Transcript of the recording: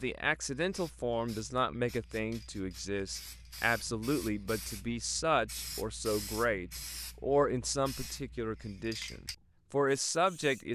The accidental form does not make a thing to exist absolutely, but to be such or so great, or in some particular condition. For its subject is